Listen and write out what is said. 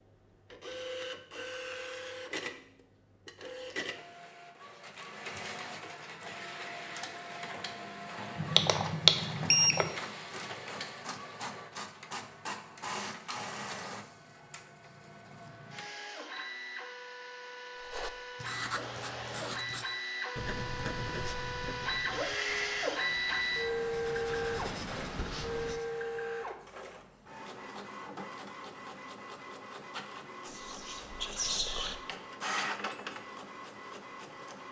(no speech)